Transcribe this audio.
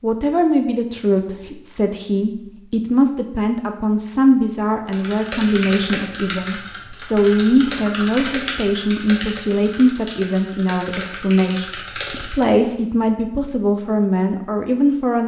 "Whatever may be the truth," said he, "it must depend upon some bizarre and rare combination of events, so we need have no hesitation in postulating such events in our explanation. In its place, it might be possible for a man, or even for an